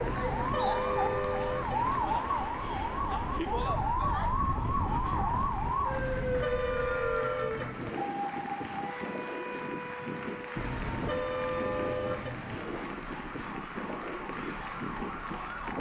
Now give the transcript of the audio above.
(no speech)